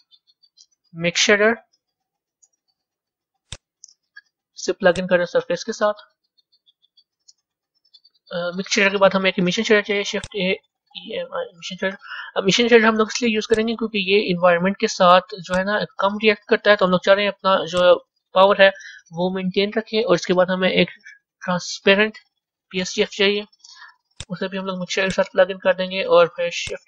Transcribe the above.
Mixture से plug in करें surface के साथ। मिक्सचर के बाद हमें एक इमिशन शेडर चाहिए, शिफ्ट ए इमिशन शेडर। अब इमिशन शेडर हम लोग इसलिए यूज करेंगे क्योंकि ये इन्वायरमेंट के साथ जो है ना कम रिएक्ट करता है, तो हम लोग चाह रहे हैं अपना जो पावर है वो मेंटेन रखें। और इसके बाद हमें एक ट्रांसपेरेंट PSTF चाहिए, उसे भी हम लोग मिक्सचर के साथ प्लग इन कर देंगे और फिर शिफ्ट